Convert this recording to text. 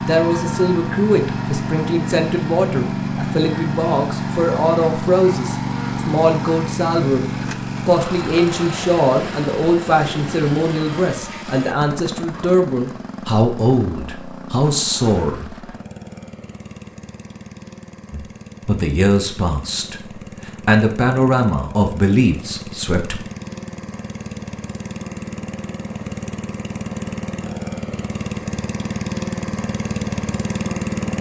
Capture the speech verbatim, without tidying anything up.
There was a silver cruet for sprinkling scented water, a filigree box for odor of roses, small gold salver, costly ancient shawl, and the old-fashioned ceremonial dress, and the ancestral turban. How old, how sore! But the years passed, and the panorama of beliefs swept